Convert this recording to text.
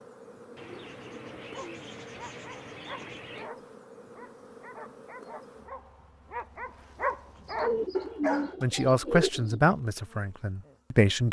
When she asked questions about Mr. Franklin, information